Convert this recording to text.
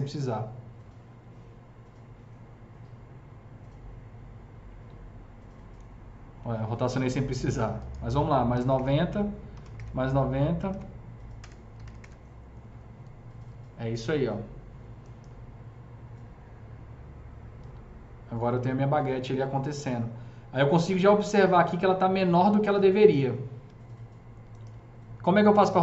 precisar. Olha, rotacionei sem precisar. Mas vamos lá, mais 90, mais 90. É isso aí, ó. Agora eu tenho a minha baguete ali acontecendo. Aí eu consigo já observar aqui que ela está menor do que ela deveria. Como é que eu faço para